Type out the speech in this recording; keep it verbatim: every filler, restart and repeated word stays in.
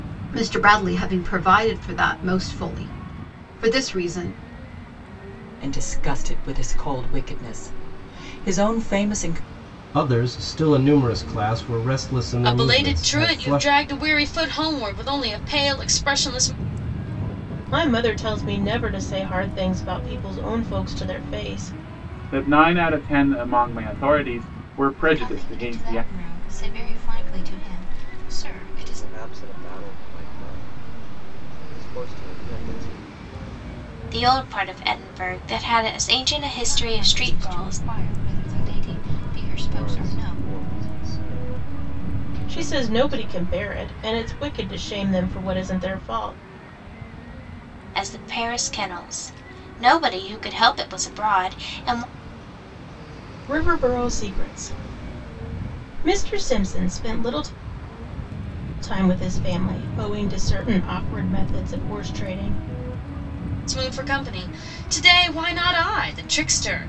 Mister Bradley having provided for that most fully. For this reason, and disgusted with his cold wickedness, his own famous and others, still a numerous class, were restless in their movements. A belated truant, you've dragged a weary foot homeward with only a pale, expressionless... My mother tells me never to say hard things about people's own folks to their face. That nine out of ten among my authorities were prejudiced against the... Say very frankly to him, sir, it is... Perhaps in a battle like mine, is forced to independence. The old part of Edinburgh that had as ancient a history of street brawls. She says nobody can bear it, and it's wicked to shame them for what isn't their fault. As the Paris kennels. Nobody who could help it was abroad, and... Riverboro secrets. Mister Simpson spent little t time with his family, owing to certain awkward methods of horse trading. Smooth for company. Today, why not I, the trickster?